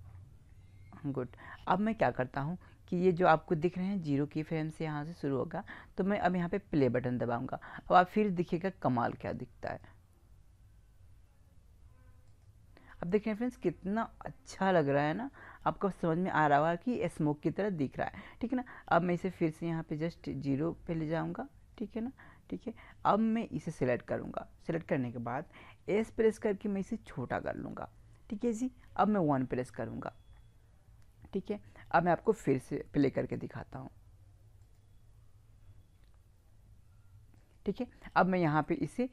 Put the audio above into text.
Good. अब मैं क्या करता हूँ कि ये जो आपको दिख रहे हैं 0 की फ्रेम से यहाँ से शुरू होगा, तो मैं अब यहाँ पे प्ले बटन दबाऊंगा। अब आप फिर दिखेगा कमाल क्या दिखता है। अब देख रहे हैं फ्रेंड्स कितना अच्छा लग रहा है ना, आपको समझ में आ रहा होगा कि स्मोक की तरह दिख रहा है, ठीक है ना। अब मैं इसे फिर से यहाँ पे जस्ट 0 पे ले जाऊँगा, ठीक है ना, ठीक है। अब मैं इसे सिलेक्ट करूँगा, सिलेक्ट करने के बाद S प्रेस करके मैं इसे छोटा कर लूँगा, ठीक है जी। अब मैं 1 प्रेस करूँगा, ठीक है। अब मैं आपको फिर से प्ले करके दिखाता हूँ, ठीक है। अब मैं यहाँ पे इसे